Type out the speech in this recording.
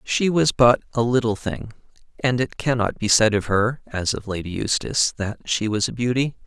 She was but a little thing, and it cannot be said of her, as of Lady Eustace, that she was a beauty.